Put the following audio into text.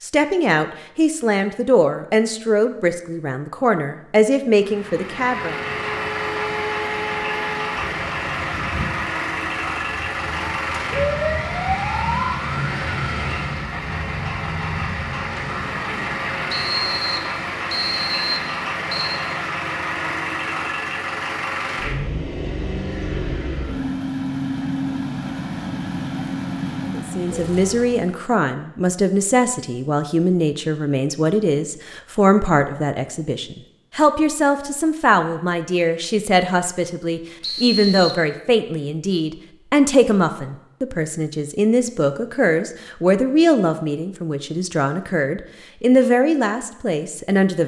Stepping out, he slammed the door and strode briskly round the corner, as if making for the cab rank. Scenes of misery and crime must of necessity, while human nature remains what it is, form part of that exhibition. "Help yourself to some fowl, my dear," she said hospitably, even though very faintly indeed, "and take a muffin." The personages in this book occurs where the real love meeting from which it is drawn occurred, in the very last place and under the